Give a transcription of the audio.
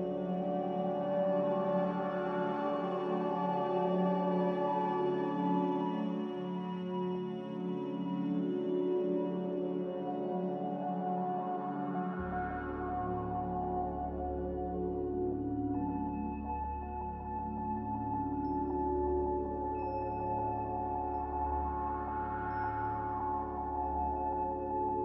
(no speech)